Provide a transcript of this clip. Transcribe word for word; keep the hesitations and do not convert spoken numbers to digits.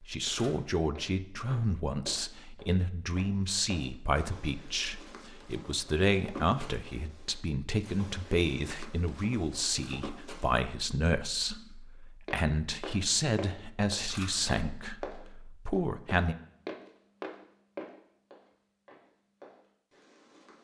She saw Georgie drown once in a dream sea by the beach. It was the day after he had been taken to bathe in a real sea by his nurse. And he said as he sank, "Poor Annie."